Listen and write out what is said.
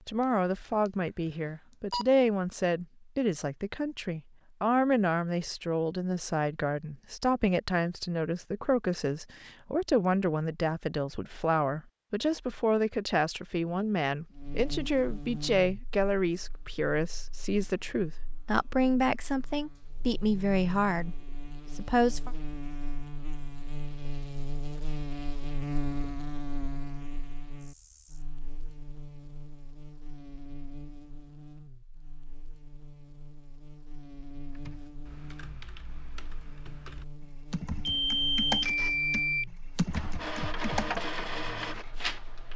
Tomorrow the fog might be here, but today, one said, it is like the country. Arm in arm they strolled in the side garden, stopping at times to notice the crocuses, or to wonder when the daffodils would flower. But just before the catastrophe, one man, integer vice Galerius purus, sees the truth. Not bring back something? Beat me very hard. Suppose